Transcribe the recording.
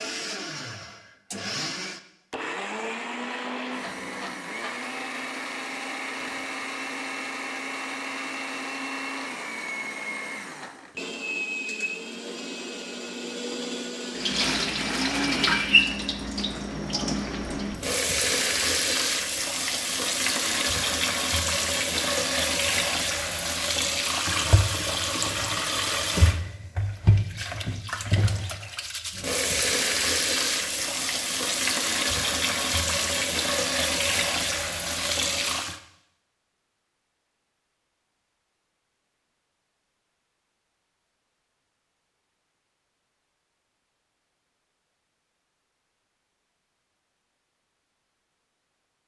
(no speech)